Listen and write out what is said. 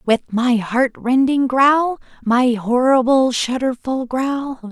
With my heart-rending growl, my horrible shudderful growl,